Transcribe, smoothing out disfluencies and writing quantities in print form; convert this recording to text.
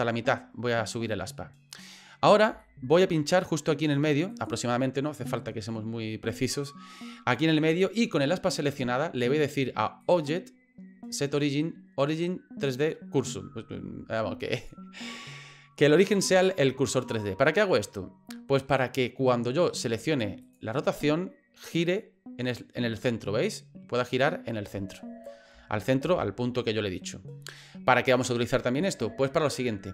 hasta la mitad voy a subir el aspa. Ahora voy a pinchar justo aquí en el medio, aproximadamente, no hace falta que seamos muy precisos, aquí en el medio, y con el aspa seleccionada le voy a decir a Object, Set Origin 3D Cursor. Pues, vamos, que el origen sea el cursor 3D. ¿Para qué hago esto? Pues para que cuando yo seleccione la rotación, gire en el centro, ¿veis? Pueda girar en el centro. Al centro, al punto que yo le he dicho. ¿Para qué vamos a utilizar también esto? Pues para lo siguiente.